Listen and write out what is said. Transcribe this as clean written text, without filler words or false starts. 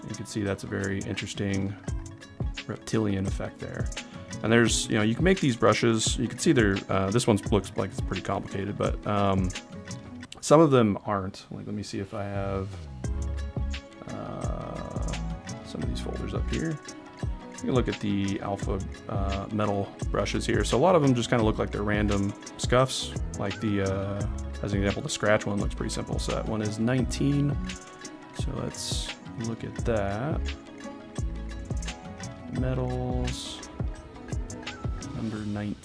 You can see that's a very interesting reptilian effect there. And there's, you know, you can make these brushes. You can see they're, this one looks like it's pretty complicated, but some of them aren't. Like, let me see if I have some of these folders up here. You can look at the alpha metal brushes here. So a lot of them just kind of look like they're random scuffs. Like the, as an example, the scratch one looks pretty simple. So that one is 19. So let's look at that. Metals, number 19.